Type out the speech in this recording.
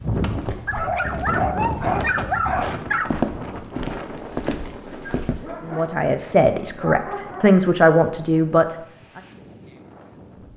What I have said is correct. Things which I want to do, but